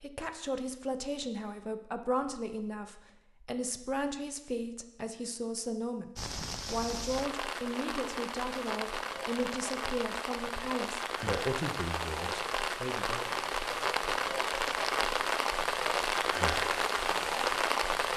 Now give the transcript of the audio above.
He cut short his flirtation, however, abruptly enough, and sprang to his feet as he saw Sir Norman, while George immediately darted off and disappeared from the palace. What is these words? Lady